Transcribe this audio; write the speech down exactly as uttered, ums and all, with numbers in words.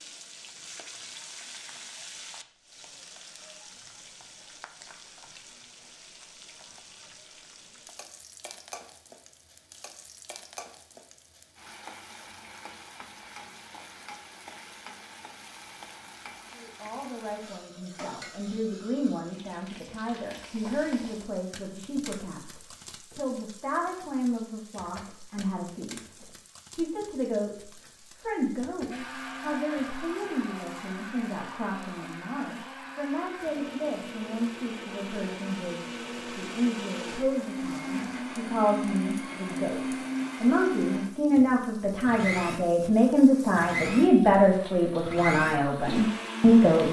All the red ones himself and drew the green ones down to the tiger. He hurried to the place where the sheep were kept, killed the fattest lamb of the flock, and had a feast. He said to the goat, "Friend goat, how very clearly you listen to things out crossing in the water. From that day to this, when one speaks to the person who is easily opposed to him, he calls him the goat." The monkey had seen enough of the tiger that day to make him decide that he had better sleep with one eye open. He goes